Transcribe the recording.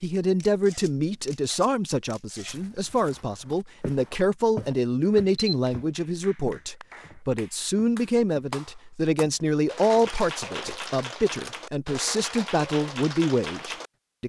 He had endeavored to meet and disarm such opposition, as far as possible, in the careful and illuminating language of his report. But it soon became evident that against nearly all parts of it, a bitter and persistent battle would be waged.